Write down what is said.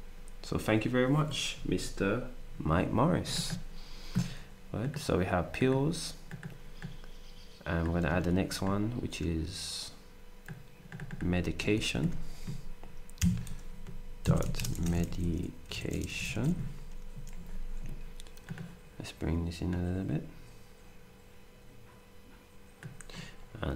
So thank you very much, Mr. Mike Morris. Right, so we have pills, and we're going to add the next one, which is medication. Medication. Let's bring this in a little bit.